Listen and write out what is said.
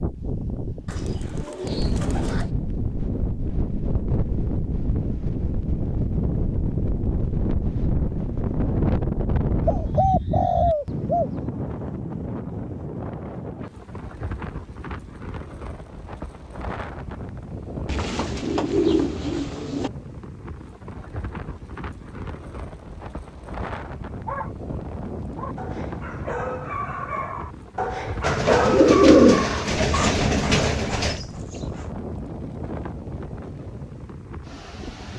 (no speech)